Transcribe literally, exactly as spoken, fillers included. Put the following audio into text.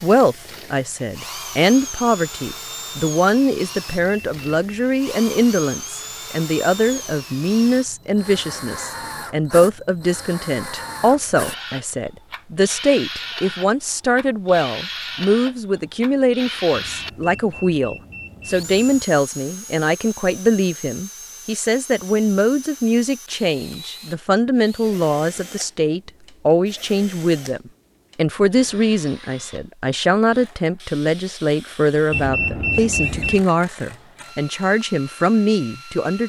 Wealth, I said, and poverty. The one is the parent of luxury and indolence, and the other of meanness and viciousness, and both of discontent. Also, I said, the state, if once started well, moves with accumulating force, like a wheel. So Damon tells me, and I can quite believe him, he says that when modes of music change, the fundamental laws of the state always change with them. And for this reason, I said, I shall not attempt to legislate further about them. Hasten to King Arthur, and charge him from me to undertake